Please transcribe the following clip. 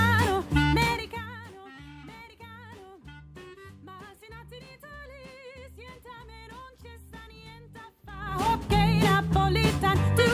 (no speech)